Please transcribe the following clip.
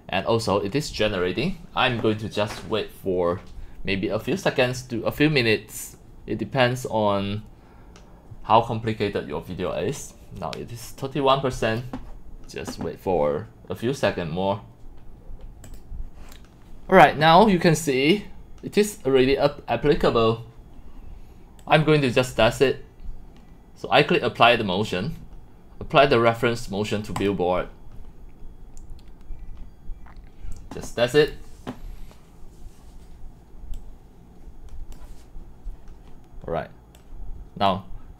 And also it is generating. I'm going to just wait for maybe a few seconds to a few minutes. It depends on how complicated your video is. Now it is 31%. Just wait for a few seconds more. Alright, now you can see it is already applicable. I'm going to just test it. So I click apply the motion, apply the reference motion to billboard. Just test it. Alright, now